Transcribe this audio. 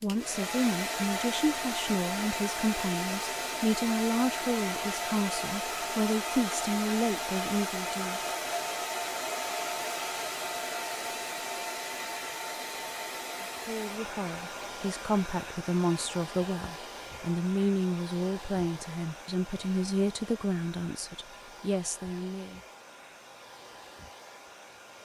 Once every month, the magician Kaschnur and his companions meet in a large hall of his castle, where they feast and relate their evil deeds. Filled with horror, his compact with the monster of the well, and the meaning was all plain to him, and putting his ear to the ground answered, "Yes, they are near."